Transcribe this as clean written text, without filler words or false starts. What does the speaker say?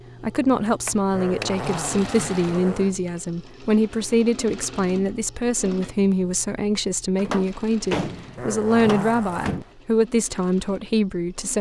I could not help smiling at Jacob's simplicity and enthusiasm when he proceeded to explain that this person with whom he was so anxious to make me acquainted was a learned rabbi, who at this time taught Hebrew to